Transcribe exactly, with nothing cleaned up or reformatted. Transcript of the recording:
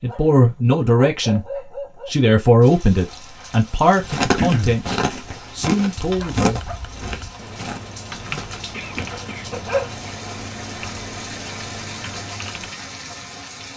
It bore no direction. She therefore opened it, and part of the content soon told her.